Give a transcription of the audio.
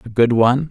a good one.